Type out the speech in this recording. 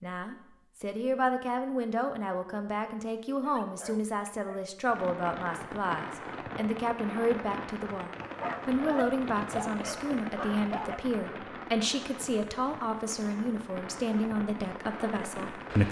Now, sit here by the cabin window and I will come back and take you home as soon as I settle this trouble about my supplies." And the captain hurried back to the wharf. Men were loading boxes on a schooner at the end of the pier, and she could see a tall officer in uniform standing on the deck of the vessel.